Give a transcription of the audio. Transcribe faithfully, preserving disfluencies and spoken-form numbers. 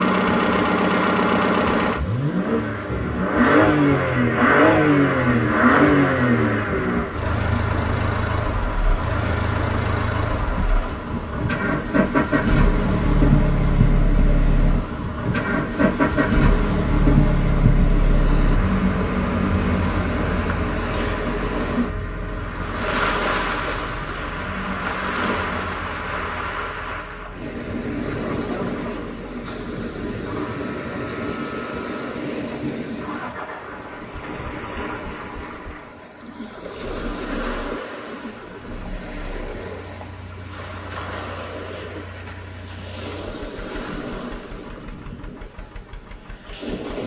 (no speech)